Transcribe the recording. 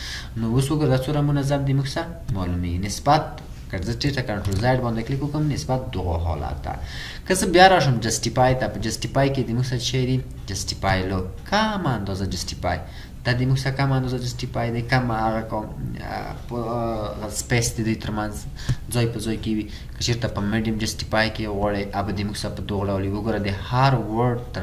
نو اوس وګوره څومره منظم دی موږ څه معلومه نسبت کړه چې کنټرول زائد باندې کلیک وکم نسبت دغه حالت ته که زه بیا راشم جسټیفای ته په جسټیفای کې د موږ څه شی دی جسټیفای لو کم اندازه جسټیفای دا د موږ څه کم اندازه جسټیفای دی کم هغه کوم سپیس دی ترمنځ ځای په ځای کې وي که چېرته په میډیم جسټیفای کې غواړئ اب د موږ څه په دغه ډول وګوره د هر ورډ